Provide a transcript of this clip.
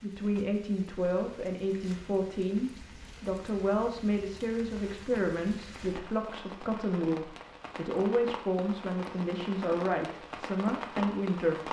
Between 1812 and 1814, Dr. Wells made a series of experiments with flocks of cotton wool. It always forms when the conditions are right, summer and winter.